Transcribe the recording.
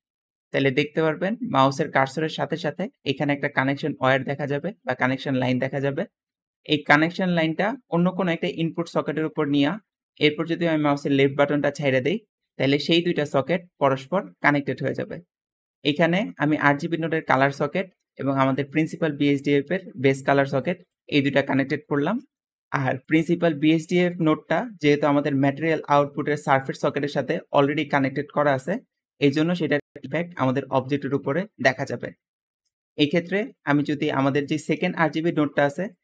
তাহলে দেখতে পারবেন মাউসের কার্সরের সাথে সাথে এখানে একটা কানেকশন ওয়্যার দেখা যাবে বা কানেকশন লাইন দেখা যাবে। এই কানেকশন লাইনটা অন্য কোনো একটা ইনপুট সকেটের উপর নিয়ে এরপর যদি আমি মাউসের লেফট বাটনটা ছেড়ে দেই তাহলে সেই দুইটা সকেট পরস্পর কানেক্টেড হয়ে যাবে। এখানে আমি RGB নোডের কালার সকেট এবং আমাদের প্রিন্সিপাল BSDF এর বেস কালার সকেট এই দুইটা কানেক্টেড করলাম। আর প্রিন্সিপাল BSDF নোডটা যেহেতু আমাদের ম্যাটেরিয়াল আউটপুটের সারফেস সকেটের সাথে অলরেডি কানেক্টেড করা আছে, এই জন্য সেটার ইফেক্ট আমাদের অবজেক্টের উপরে দেখা যাবে। এই ক্ষেত্রে আমি যদি আমাদের যে সেকেন্ড RGB নোডটা আছে